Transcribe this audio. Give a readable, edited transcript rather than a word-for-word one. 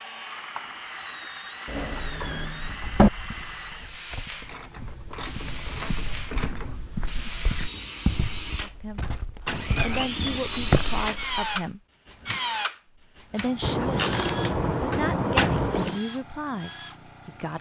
And then she would be proud of him. And then she was not getting any reply. He got